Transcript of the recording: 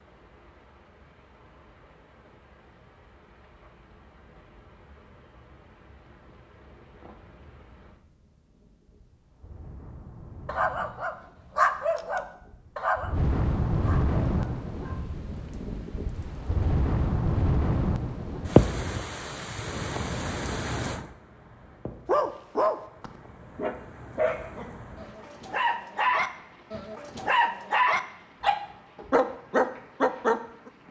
(no speech)